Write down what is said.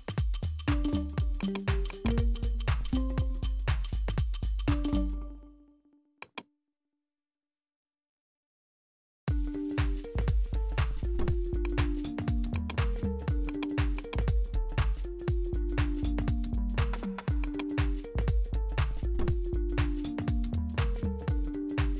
(no speech)